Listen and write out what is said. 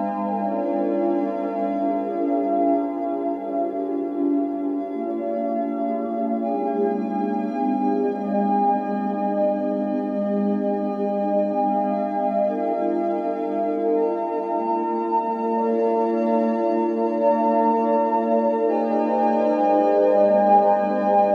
(no speech)